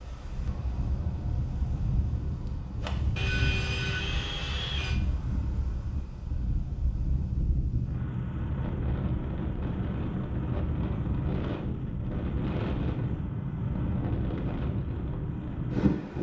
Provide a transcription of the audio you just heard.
(no speech)